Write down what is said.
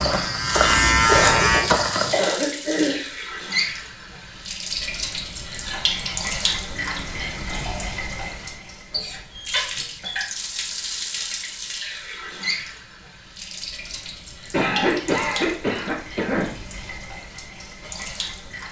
(no speech)